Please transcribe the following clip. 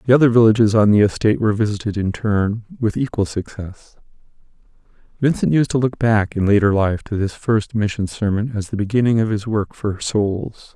The other villages on the estate were visited in turn with equal success. Vincent used to look back in later life to this first mission sermon as the beginning of his work for souls.